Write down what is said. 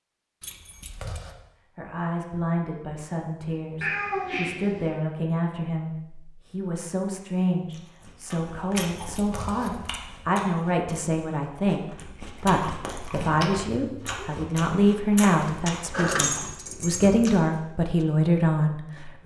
Her eyes blinded by sudden tears, she stood there looking after him. He was so strange, so cold, so hard. I've no right to say what I think, but if I was you, I would not leave her now without speaking. It was getting dark, but he loitered on.